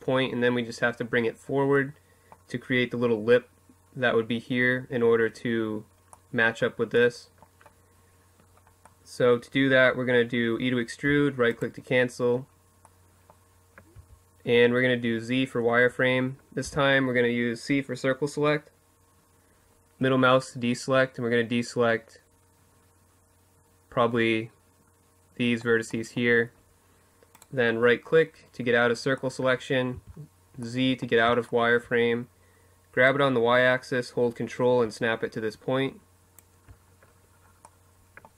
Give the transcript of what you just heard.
point, and then we just have to bring it forward to create the little lip that would be here in order to match up with this. So to do that, we're going to do E to extrude, right click to cancel, and we're going to do Z for wireframe. This time we're going to use C for circle select, middle mouse to deselect, and we're going to deselect probably these vertices here. Then right click to get out of circle selection, Z to get out of wireframe, grab it on the Y-axis, hold Control and snap it to this point.